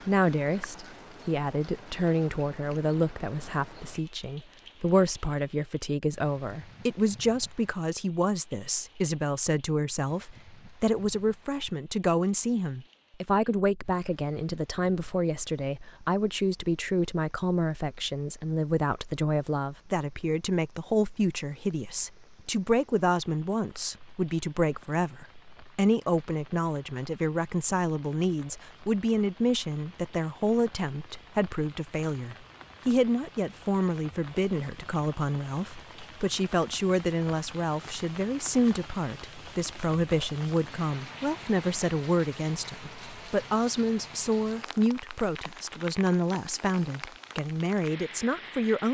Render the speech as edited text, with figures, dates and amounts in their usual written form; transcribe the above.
Now, dearest," he added, turning toward her with a look that was half beseeching, "the worst part of your fatigue is over." It was just because he was this, Isabel said to herself, that it was a refreshment to go and see him. "If I could wake back again into the time before yesterday, I would choose to be true to my calmer affections and live without the joy of love." That appeared to make the whole future hideous. To break with Osmond once would be to break forever. Any open acknowledgement of irreconcilable needs would be an admission that their whole attempt had proved a failure. He had not yet formally forbidden her to call upon Ralph, but she felt sure that unless Ralph should very soon depart, this prohibition would come. Ralph never said a word against him, but Osmond's sore, mute protest was nonetheless founded. Getting married, it's not for your own